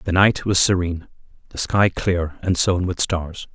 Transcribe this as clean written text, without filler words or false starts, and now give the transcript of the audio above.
The night was serene, the sky clear and sown with stars.